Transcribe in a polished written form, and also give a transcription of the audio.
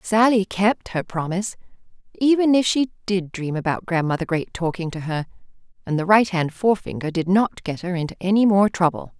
Sally kept her promise, even if she did dream about Grandmother Great talking to her, and the right-hand forefinger did not get her into any more trouble.